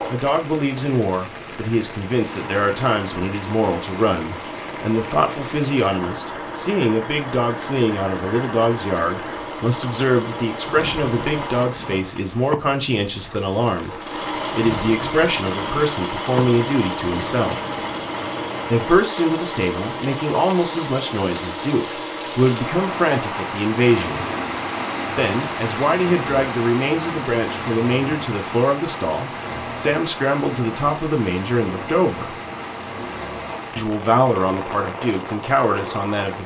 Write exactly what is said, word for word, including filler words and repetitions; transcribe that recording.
The dog believes in war, but he is convinced that there are times when it is moral to run, and the thoughtful physiognomist, seeing a big dog fleeing out of a little dog's yard, must observe that the expression of the big dog's face is more conscientious than alarm. It is the expression of a person performing a duty to himself. They burst into the stable, making almost as much noise as Duke, who had become frantic at the invasion. Then, as Whitey had dragged the remains of the branch from the manger to the floor of the stall, Sam scrambled to the top of the manger and looked over. Usual valor on the part of Duke and cowardice on that of the